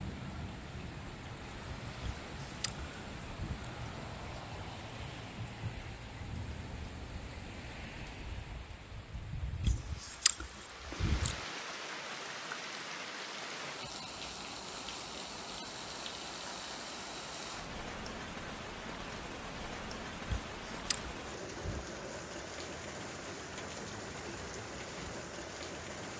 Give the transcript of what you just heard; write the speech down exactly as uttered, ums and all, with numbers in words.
(no speech)